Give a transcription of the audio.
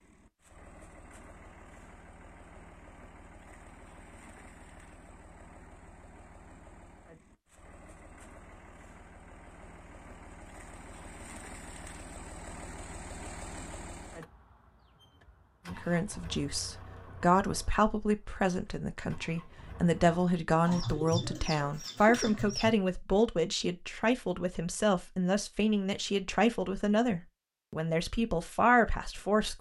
Currents of juice. God was palpably present in the country, and the devil had gone with the world to town. Far from coquetting with Boldwood, she had trifled with himself, and thus feigning that she had trifled with another. When there's people far past 80,